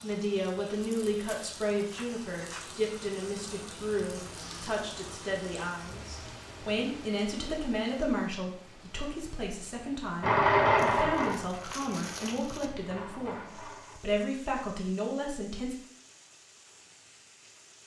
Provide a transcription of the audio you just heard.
Medea, with a newly cut spray of juniper dipped in a mystic brew, touched its deadly eyes. When, in answer to the command of the marshal, he took his place a second time, he found himself calmer and more collected than before, but every faculty no less intense